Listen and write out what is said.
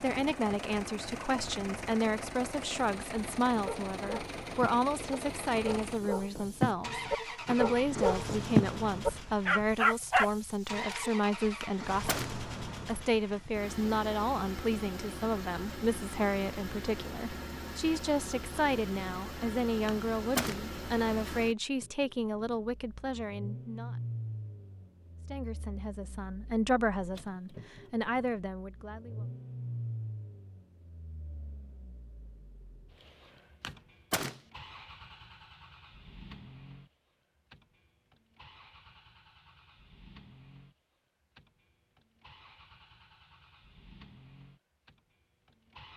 Their enigmatic answers to questions and their expressive shrugs and smiles, however, were almost as exciting as the rumors themselves, and the Blaisdells became at once a veritable storm center of surmises and gossip, a state of affairs not at all unpleasing to some of them, Mrs. Harriet in particular. She's just excited now, as any young girl would be, and I'm afraid she's taking a little wicked pleasure in not. Stangerson has a son, and Drubber has a son, and either of them would gladly welcome.